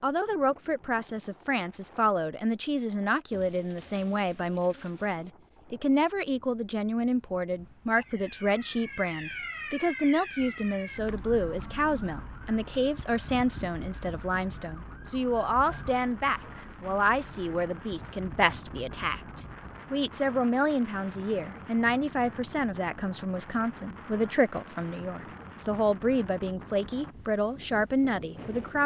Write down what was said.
Although the Roquefort process of France is followed and the cheese is inoculated in the same way by mold from bread, it can never equal the genuine imported, marked with its Red Sheep brand, because the milk used in Minnesota Blue is cow's milk, and the caves are sandstone instead of limestone. So you will all stand back while I see where the beast can best be attacked. We eat several million pounds a year, and 95% of that comes from Wisconsin, with a trickle from New York. It's the whole breed by being flaky, brittle, sharp, and nutty, with a crop